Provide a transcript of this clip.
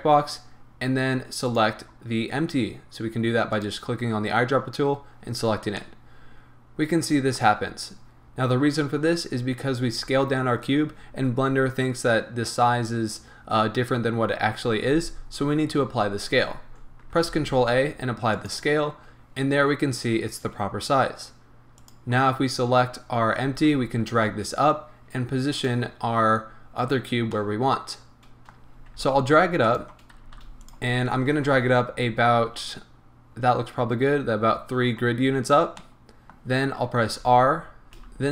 box and then select the empty. So we can do that by just clicking on the eyedropper tool and selecting it. We can see this happens. Now the reason for this is because we scaled down our cube and Blender thinks that this size is different than what it actually is, so we need to apply the scale. Press Ctrl A and apply the scale, and there we can see it's the proper size. Now if we select our empty, we can drag this up and position our other cube where we want. So I'll drag it up, and I'm going to drag it up about, that looks probably good, about 3 grid units up. Then I'll press R,